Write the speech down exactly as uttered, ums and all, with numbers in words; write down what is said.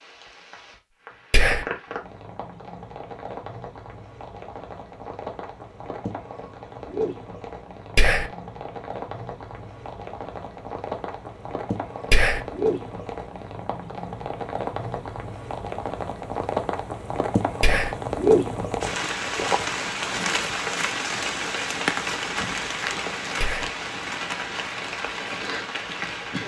(no speech)